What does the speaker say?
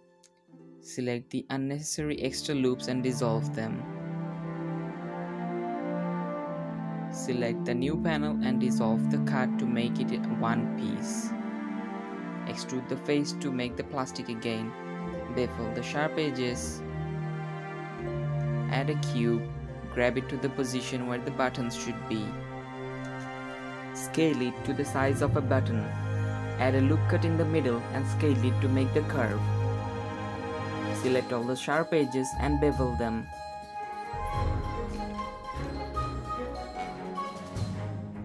Select the unnecessary extra loops and dissolve them. Select the new panel and dissolve the cut to make it one piece. Extrude the face to make the plastic again. Bevel the sharp edges. Add a cube. Grab it to the position where the buttons should be. Scale it to the size of a button. Add a loop cut in the middle and scale it to make the curve. Select all the sharp edges and bevel them.